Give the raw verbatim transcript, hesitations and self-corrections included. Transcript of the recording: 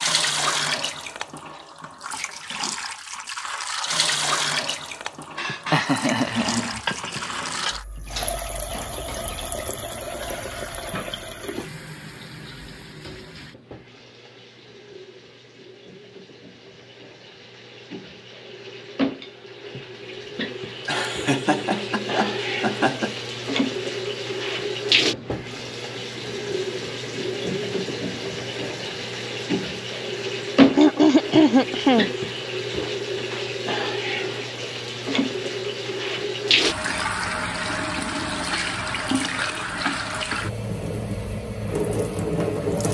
(no speech)